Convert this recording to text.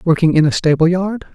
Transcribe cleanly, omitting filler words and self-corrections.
Working in a stable yard?